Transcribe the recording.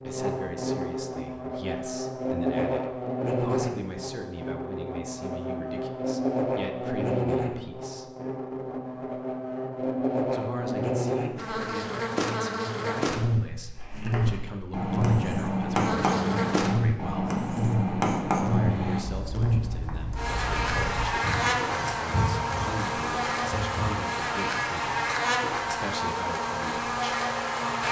I said very seriously, "Yes," and then added, "Possibly my certainty about winning may seem to you ridiculous, yet pray leave me in peace. So far as I can see, we have but one suitable match in the place, and should come to look upon the general as one who will inherit great wealth. Why are you yourself so interested in them?" retorted the chief. "Because, upon my word, such conduct would greatly please me, especially if I were to win the match."